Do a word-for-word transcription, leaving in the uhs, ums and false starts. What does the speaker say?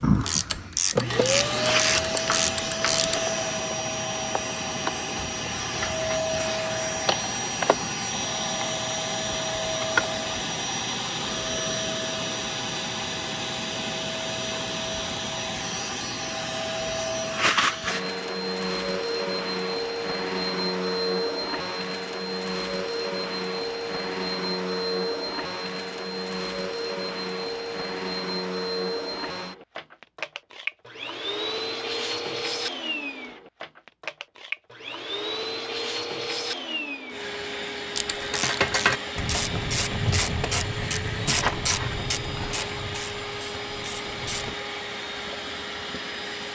(no speech)